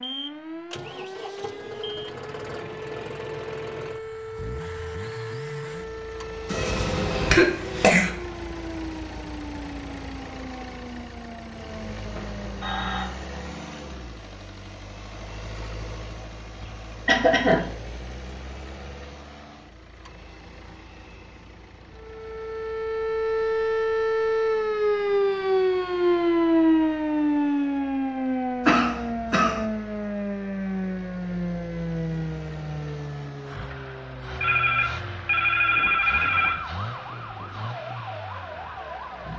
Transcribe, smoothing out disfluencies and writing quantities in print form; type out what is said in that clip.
(no speech)